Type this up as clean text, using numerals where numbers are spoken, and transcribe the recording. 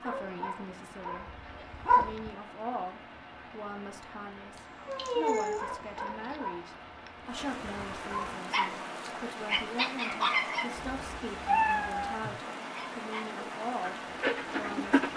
Suffering is necessary. Many of all, one must harness. No one is getting married. A sharp noise reasons him, but when he relented, he stopped speaking and went out. The meaning of all, one must